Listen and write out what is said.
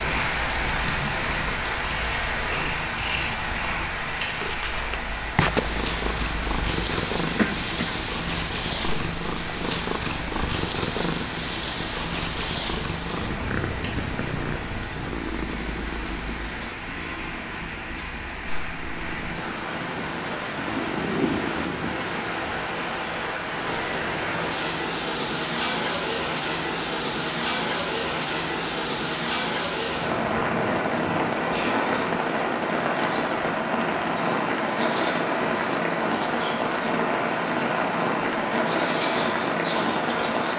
(no speech)